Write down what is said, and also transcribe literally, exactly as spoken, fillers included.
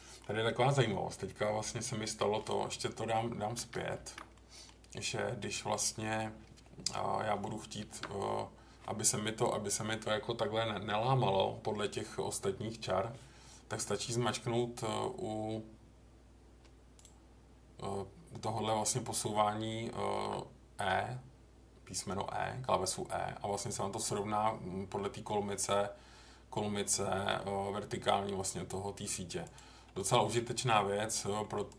Tady je taková zajímavost. Teďka vlastně se mi stalo to, ještě to dám, dám zpět, že když vlastně uh, já budu chtít, uh, aby se mi to, aby se mi to jako takhle nelámalo podle těch ostatních čar, tak stačí zmačknout uh, u uh, tohohle vlastně posouvání uh, E, písmeno E, klávesu E, a vlastně se vám to srovná podle té kolmice, kolmice uh, vertikální vlastně toho té sítě. Docela užitečná věc pro,